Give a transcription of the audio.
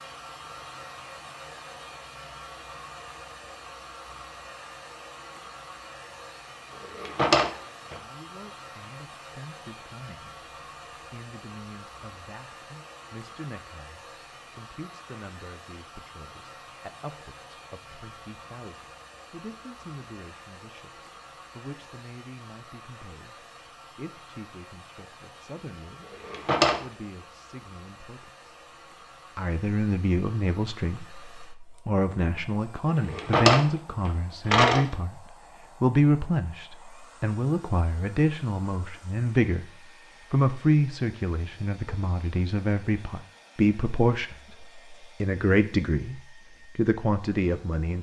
In the dominions of that Mr. Necktie computes the number of these patrols at upwards of 20,000. The difference in the duration of the ships, of which the Navy might be composed, if chiefly constructed southernly, would be of signal importance, either in the view of naval strength or of national economy. The veins of commerce in every part will be replenished, and will acquire additional motion and vigor from a free circulation of the commodities of every part, be proportioned, in a great degree, to the quantity of money